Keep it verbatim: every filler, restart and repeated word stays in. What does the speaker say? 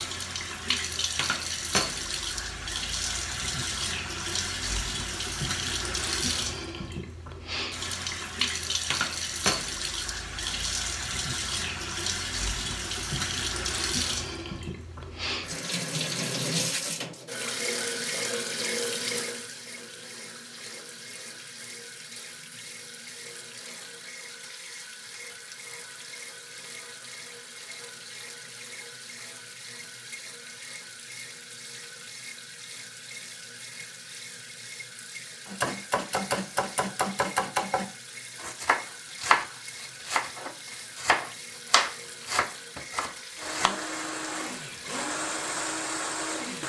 (no speech)